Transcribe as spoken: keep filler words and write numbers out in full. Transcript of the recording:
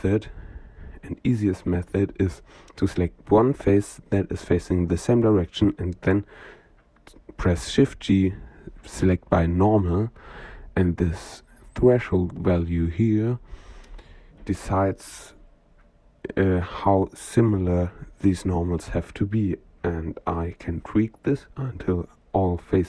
method and easiest method is to select one face that is facing the same direction and then press Shift G, select by normal, and this threshold value here decides uh, how similar these normals have to be, and I can tweak this until all faces